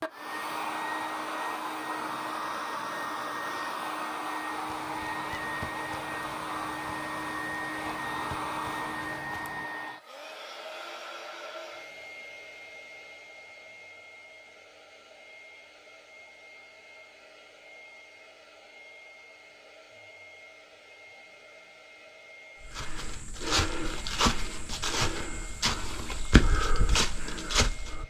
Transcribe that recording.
(no speech)